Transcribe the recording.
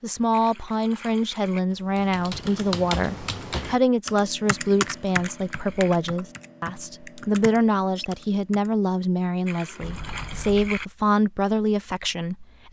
The small, pine-fringed headlands ran out into the water, cutting its lustrous blue expanse like purple wedges. The bitter knowledge that he had never loved Marian Leslie, save with a fond brotherly affection,